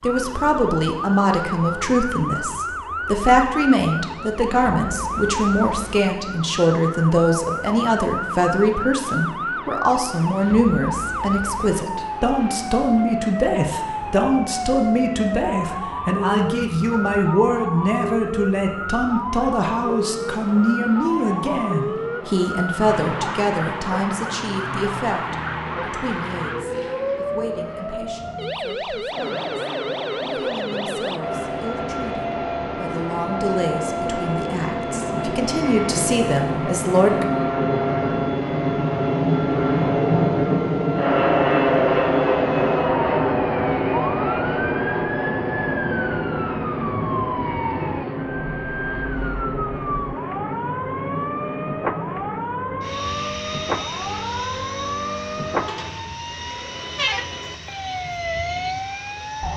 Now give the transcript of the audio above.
There was probably a modicum of truth in this. The fact remained that the garments, which were more scant and shorter than those of any other feathery person, were also more numerous and exquisite. "Don't stone me to death! Don't stone me to death! And I'll give you my word never to let Tom Totherhouse come near me again." He and Feather together at times achieved the effect, between heads, of waiting impatiently for feeling themselves ill-treated by the long delays between the acts. He continued to see them as Lord